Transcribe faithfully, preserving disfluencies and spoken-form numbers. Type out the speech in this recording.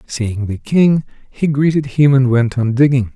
Seeing the king, he greeted him and went on digging.